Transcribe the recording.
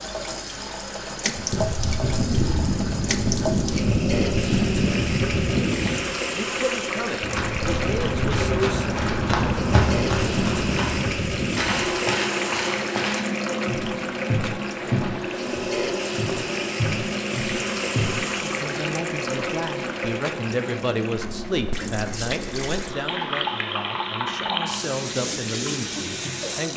You couldn't cut it. The edge was so slight. There's a legacy flag. We reckoned everybody was asleep. That night, we went down and got grog and shut ourselves up in the lean-to and